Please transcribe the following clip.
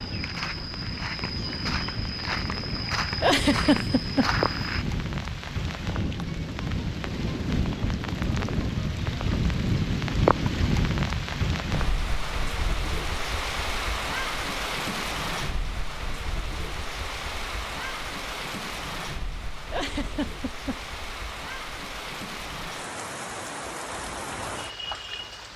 (no speech)